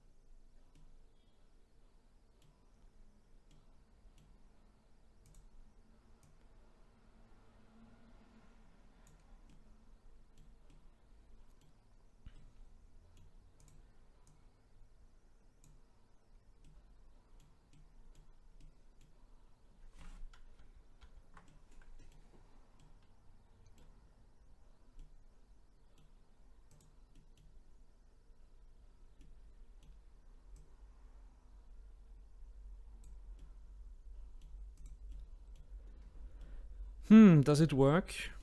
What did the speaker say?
Does it work?